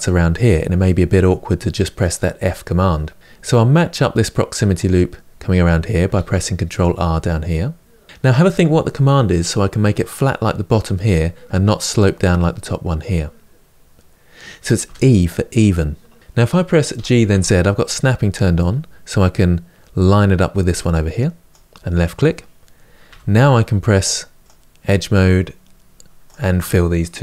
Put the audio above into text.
around here, and it may be a bit awkward to just press that F command. So I'll match up this proximity loop coming around here by pressing Ctrl R down here. Now have a think what the command is so I can make it flat like the bottom here and not slope down like the top one here. So it's E for even. Now if I press G then Z, I've got snapping turned on, so I can line it up with this one over here and left click. Now I can press edge mode and fill these two